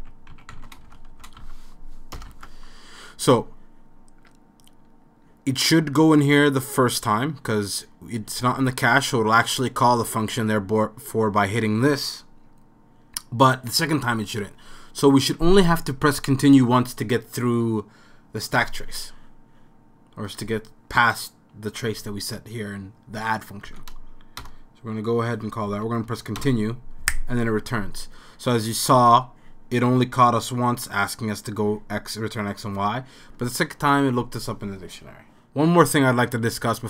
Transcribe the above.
So it should go in here the first time because it's not in the cache, so it'll actually call the function therefore by hitting this. But the second time it shouldn't. So we should only have to press continue once to get through the stack trace, or to get past the trace that we set here in the add function. So we're going to go ahead and call that. We're going to press continue, and then it returns. So as you saw, it only caught us once, asking us to go return X and Y, but the second time it looked us up in the dictionary. One more thing I'd like to discuss before